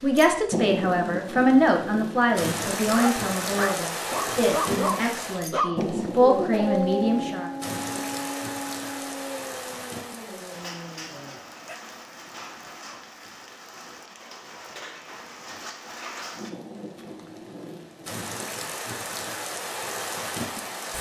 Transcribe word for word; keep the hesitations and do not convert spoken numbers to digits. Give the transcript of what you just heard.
We guessed its fate, however, from a note on the fly list of the only film available. It is an excellent cheese, full cream and medium sharp.